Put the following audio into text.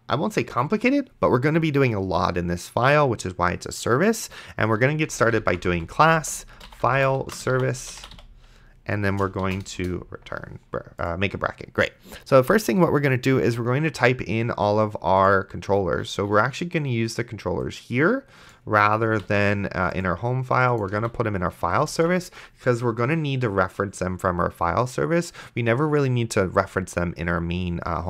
I won't say complicated, but we're going to be doing a lot in this file, which is why it's a service. And we're going to get started by doing class, file, service, and then we're going to return, make a bracket. Great. So the first thing what we're going to do is we're going to type in all of our controllers. So we're actually going to use the controllers here rather than in our home file. We're going to put them in our file service because we're going to need to reference them from our file service. We never really need to reference them in our main home